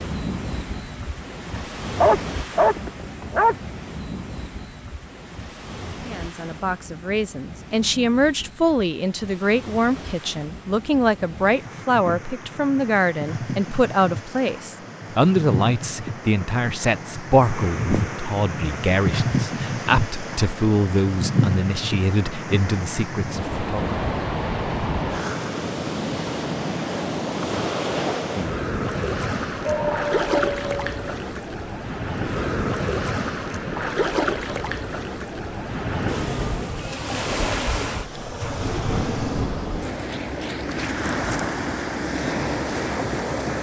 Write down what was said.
Hands on a box of raisins, and she emerged fully into the great warm kitchen, looking like a bright flower picked from the garden and put out of place. Under the lights, the entire set sparkled with tawdry garishness, apt to fool those uninitiated into the secrets of photography.